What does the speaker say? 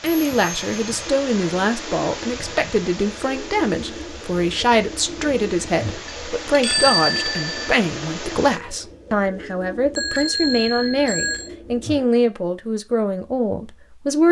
Andy Lasher hit a stone in his last ball and expected to do Frank damage, for he shied it straight at his head. But Frank dodged, and bang went the glass. However, the prince remained unmarried, and King Leopold, who was growing old, was worried